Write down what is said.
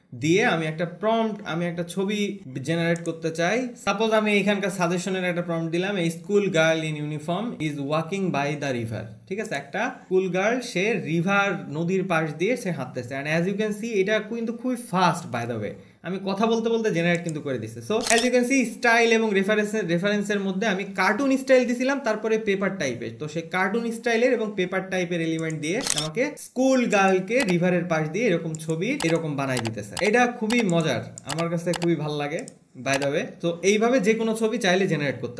দিয়ে আমি একটা প্রম্পট, আমি একটা ছবি জেনারেট করতে চাই। সাপোজ আমি এখানকার সাজেশনের একটা প্রম্পট দিলাম, এই school girl in uniform is walking by the river. ঠিক আছে, একটা স্কুল গার্ল সে রিভার নদীর পাশ দিয়ে সে হাঁটতেছে। And as you can see এটা কিন্তু খুবই ফাস্ট, বাই দ্য ওয়ে আমি কথা বলতে বলতে জেনারেট কিন্তু করে দিচ্ছে। So as you can see style এবং রেফারেন্সের মধ্যে আমি কার্টুন স্টাইল দিছিলাম, তারপরে পেপার টাইপের। তো সে কার্টুন স্টাইলের এবং পেপার টাইপের এলিমেন্ট দিয়ে আমাকে স্কুল গার্লকে রিভারের পাশ দিয়ে এরকম ছবি এরকম বানাই দিতেছে। এটা খুবই মজার, আমার কাছে খুবই ভালো লাগে বাই দ্য ওয়ে। তো এইভাবে যে কোনো ছবি চাইলে জেনারেট করতে